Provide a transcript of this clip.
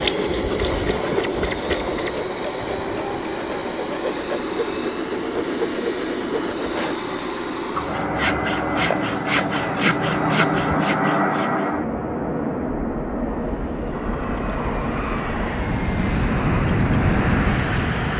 (no speech)